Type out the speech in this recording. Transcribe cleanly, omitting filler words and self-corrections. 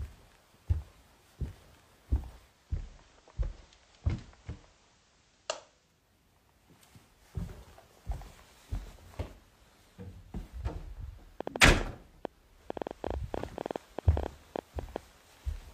(no speech)